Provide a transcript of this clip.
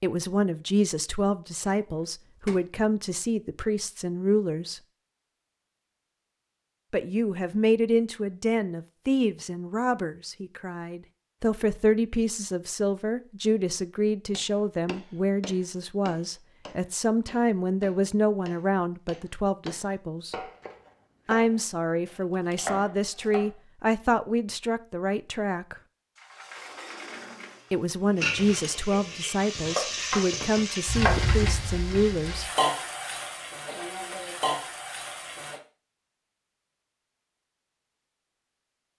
It was one of Jesus' 12 disciples who had come to see the priests and rulers. "But you have made it into a den of thieves and robbers," he cried. Though for 30 pieces of silver, Judas agreed to show them where Jesus was, at some time when there was no one around but the 12 disciples. "I'm sorry, for when I saw this tree, I thought we'd struck the right track." It was one of Jesus' 12 disciples who had come to see the priests and rulers.